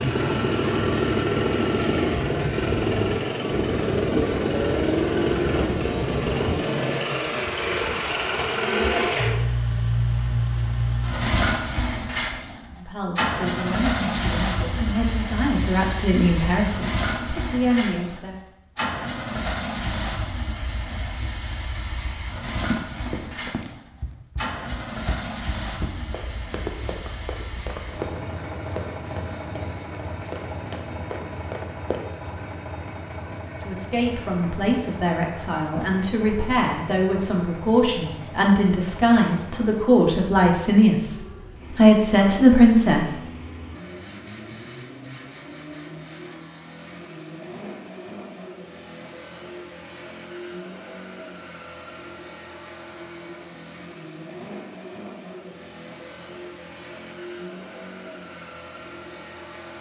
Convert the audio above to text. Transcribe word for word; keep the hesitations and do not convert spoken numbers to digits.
Pulse for relentless justice compared to science are absolutely imperative. It's the enemy of the... To escape from the place of their exile and to repair, though with some precaution, and in disguise, to the court of Licinius. I had said to the princess,